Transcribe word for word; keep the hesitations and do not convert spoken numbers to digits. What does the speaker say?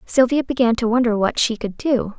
Sylvia began to wonder what she could do.